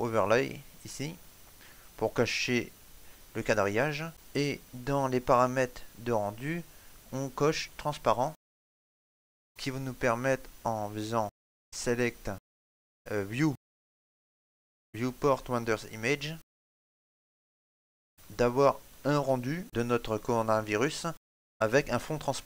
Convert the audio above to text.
overlay ici pour cacher le quadrillage, et dans les paramètres de rendu on coche transparent qui va nous permettre, en faisant select viewport renders image, d'avoir un rendu de notre coronavirus avec un fond transparent.